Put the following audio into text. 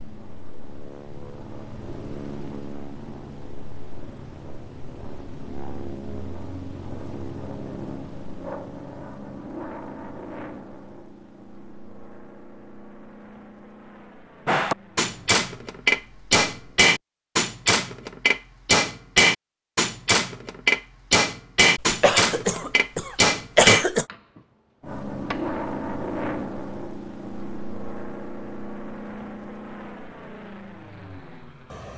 (no speech)